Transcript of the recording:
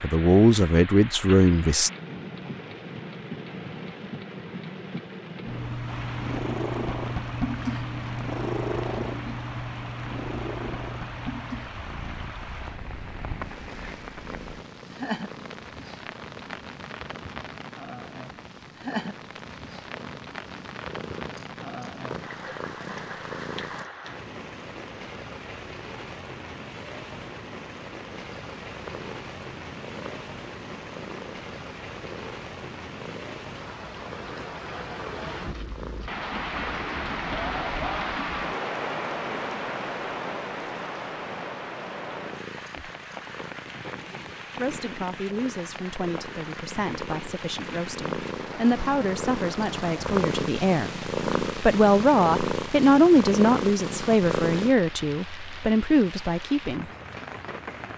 for the walls of Edred's room were Roasted coffee loses from 20 to 30% by sufficient roasting, and the powder suffers much by exposure to the air. But while raw, it not only does not lose its flavor for a year or two, but improves by keeping.